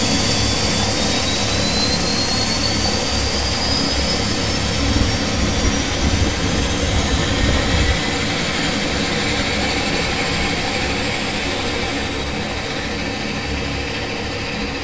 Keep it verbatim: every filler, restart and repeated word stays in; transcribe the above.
(no speech)